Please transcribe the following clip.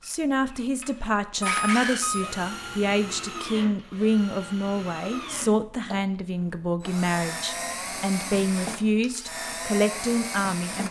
Soon after his departure, another suitor, the aged King Ring of Norway, sought the hand of Ingeborg in marriage, and being refused, collected an army and